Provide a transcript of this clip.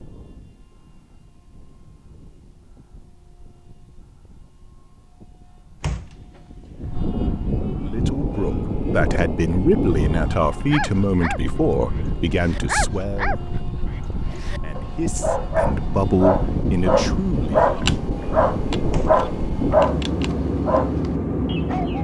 That had been rippling at our feet a moment before began to swell and hiss and bubble in a truly